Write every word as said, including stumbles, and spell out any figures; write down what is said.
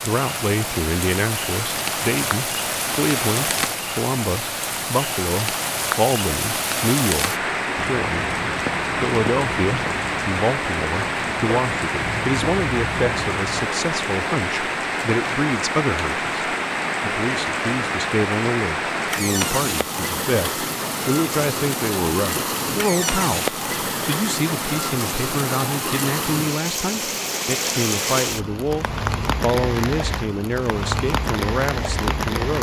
The route lay through Indianapolis, Dayton, Cleveland, Columbus, Buffalo, Albany, New York, Trenton, Philadelphia, and Baltimore to Washington. It is one of the effects of a successful hunch that it breeds other hunches. The police accused the state only of being party to the theft, in which I think they were right. Your old pal. Did you see the piece in the paper about him kidnapping you last time? Next came a fight with the wolf. Following this came a narrow escape from a rattlesnake in the road.